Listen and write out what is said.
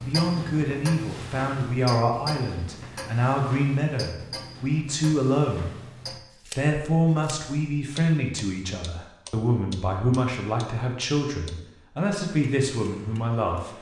Beyond good and evil found we are our island, and our green meadow, we two alone. Therefore must we be friendly to each other. The woman by whom I should like to have children, unless it be this woman whom I love.